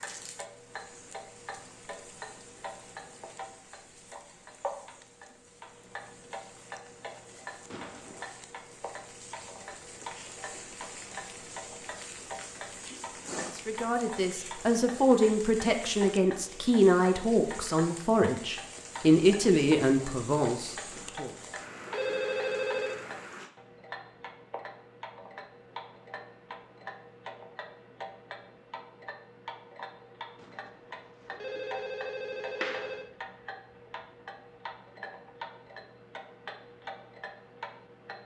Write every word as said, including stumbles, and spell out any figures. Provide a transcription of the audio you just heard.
Regarded this as affording protection against keen-eyed hawks on forage. In Italy and Provence,